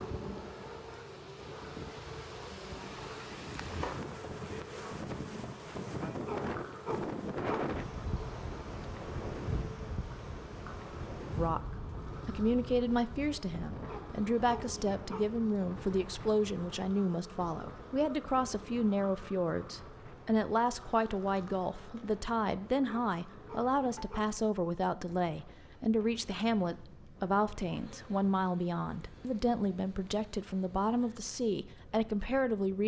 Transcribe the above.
Rock. I communicated my fears to him, and drew back a step to give him room for the explosion which I knew must follow. We had to cross a few narrow fjords, and at last quite a wide gulf. The tide, then high, allowed us to pass over without delay, and to reach the hamlet of Alftanes, 1 mile beyond. Evidently been projected from the bottom of the sea at a comparatively